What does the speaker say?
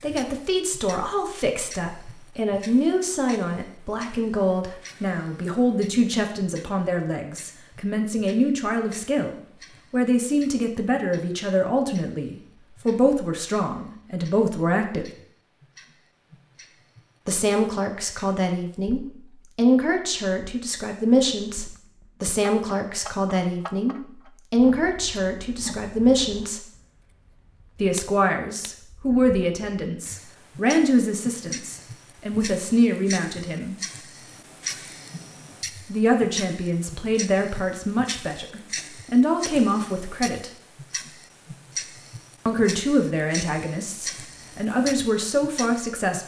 They got the feed store all fixed up, and a new sign on it, black and gold. Now, behold the two chieftains upon their legs, commencing a new trial of skill, where they seemed to get the better of each other alternately, for both were strong, and both were active. The Sam Clarks called that evening, and encouraged her to describe the missions. The Sam Clarks called that evening, and encouraged her to describe the missions. The esquires, who were the attendants, ran to his assistance, and with a sneer remounted him. The other champions played their parts much better, and all came off with credit. Conquered 2 of their antagonists, and others were so far successful